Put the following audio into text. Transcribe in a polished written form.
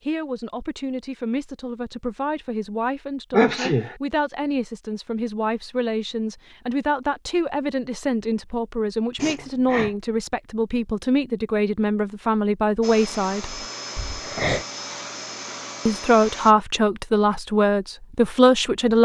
Here was an opportunity for Mr. Tulliver to provide for his wife and daughter without any assistance from his wife's relations, and without that too evident descent into pauperism which makes it annoying to respectable people to meet the degraded member of the family by the wayside. His throat half choked the last words. The flush which had